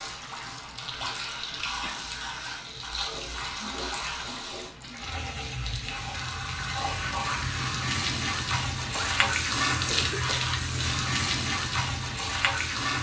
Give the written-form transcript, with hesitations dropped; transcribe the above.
(no speech)